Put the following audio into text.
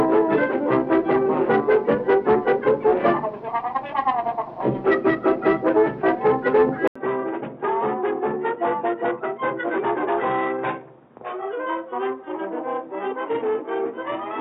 (no speech)